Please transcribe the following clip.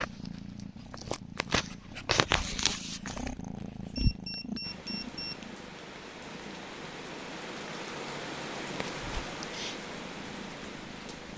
(no speech)